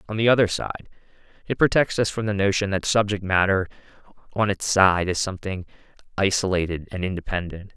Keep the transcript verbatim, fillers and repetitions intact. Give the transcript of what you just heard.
on the other side. It protects us from the notion that subject matter on its side is something isolated and independent.